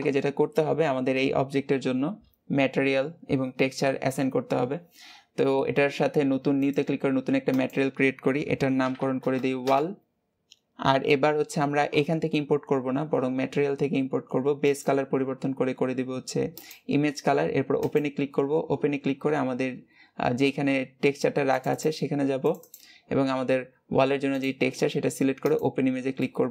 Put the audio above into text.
যেটা করতে হবে আমাদের এই অবজেক্টের জন্য ম্যাটেরিয়াল এবং টেক্সচার অ্যাসাইন করতে হবে। তো এটার সাথে নতুন নিউতে ক্লিক করে নতুন একটা ম্যাটেরিয়াল ক্রিয়েট করি, এটার নামকরণ করে দিই ওয়াল। আর এবার হচ্ছে আমরা এখান থেকে ইম্পোর্ট করব না, বরং ম্যাটেরিয়াল থেকে ইম্পোর্ট করব। বেস কালার পরিবর্তন করে দিব হচ্ছে ইমেজ কালার। এরপর ওপেনে ক্লিক করব। ওপেনে ক্লিক করে আমাদের যেখানে টেক্সচারটা রাখা আছে সেখানে যাব এবং আমাদের ওয়ালের জন্য যে টেক্সচার সেটা সিলেক্ট করে ওপেন ইমেজে ক্লিক করব।